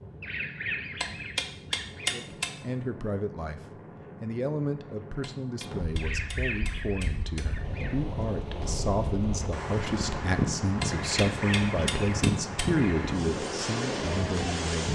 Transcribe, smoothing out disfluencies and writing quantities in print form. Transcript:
and her private life, and the element of personal display was wholly foreign to her. Who art softens the harshest accents of suffering by placing superior to it some elevating